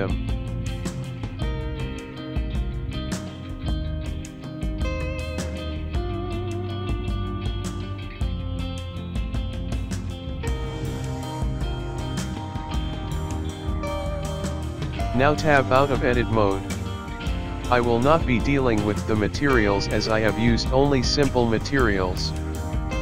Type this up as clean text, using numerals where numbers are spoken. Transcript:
Now tab out of edit mode. I will not be dealing with the materials as I have used only simple materials.